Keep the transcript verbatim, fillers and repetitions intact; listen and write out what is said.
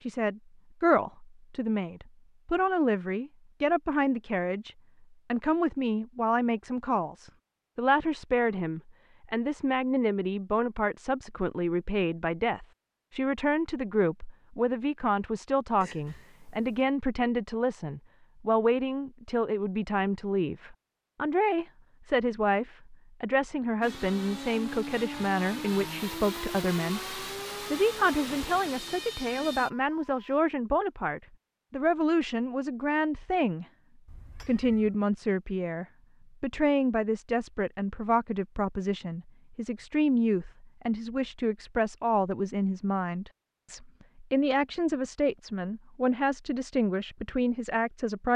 She said, "Girl," to the maid, "put on a livery, get up behind the carriage, and come with me while I make some calls." The latter spared him, and this magnanimity Bonaparte subsequently repaid by death. She returned to the group, where the Vicomte was still talking, and again pretended to listen, while waiting till it would be time to leave. "André," said his wife, addressing her husband in the same coquettish manner in which she spoke to other men, "the Vicomte has been telling us such a tale about Mademoiselle Georges and Bonaparte." "The Revolution was a grand thing," continued Monsieur Pierre, betraying by this desperate and provocative proposition his extreme youth and his wish to express all that was in his mind. In the actions of a statesman one has to distinguish between his acts as a